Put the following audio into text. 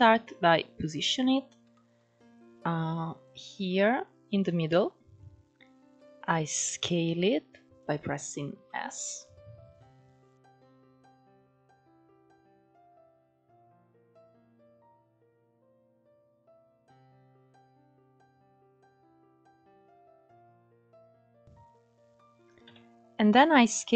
start by positioning it here in the middle. I scale it by pressing S. And then I scale